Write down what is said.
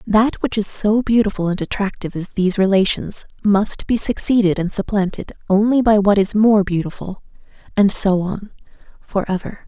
That which is so beautiful and attractive as these relations must be succeeded and supplanted only by what is more beautiful, and so on, forever.